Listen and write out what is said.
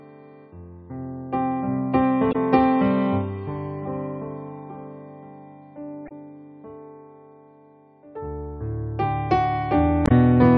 (no speech)